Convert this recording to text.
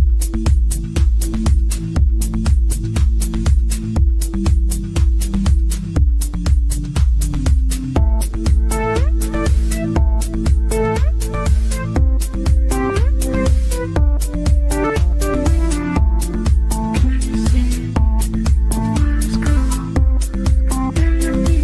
(no speech)